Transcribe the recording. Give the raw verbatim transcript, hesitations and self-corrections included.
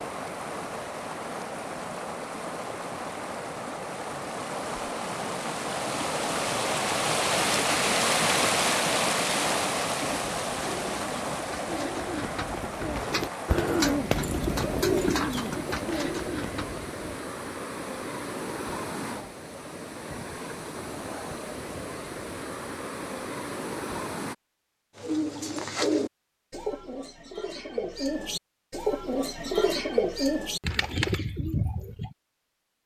Oops.